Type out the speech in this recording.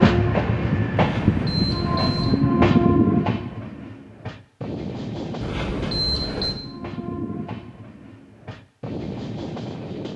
(no speech)